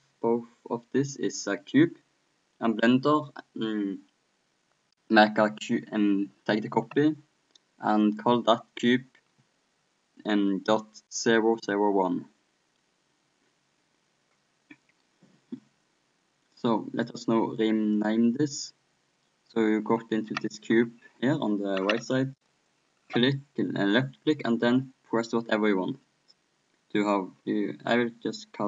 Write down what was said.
both of this is a cube, and Blender make a cube and take the copy and call that cube .001. So let us now rename this. So you go into this cube here on the right side, click and left click, and then press whatever you want to have. I will just call